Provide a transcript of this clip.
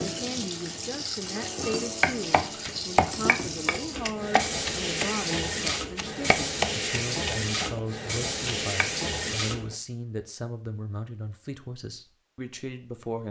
The candy was just in that state of cool when the top is a little hard and the bottom is soft and sticky. Phil and his followers raced to the fire, and when it was seen that some of them were mounted on fleet horses, retreated before him.